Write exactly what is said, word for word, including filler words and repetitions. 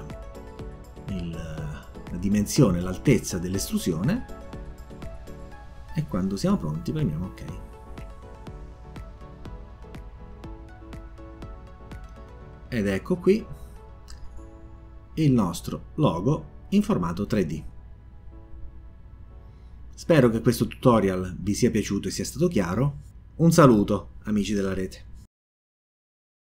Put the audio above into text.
il, la dimensione, l'altezza dell'estrusione, e quando siamo pronti premiamo ok. Ed ecco qui il nostro logo in formato tre D. Spero che questo tutorial vi sia piaciuto e sia stato chiaro. Un saluto, amici della rete.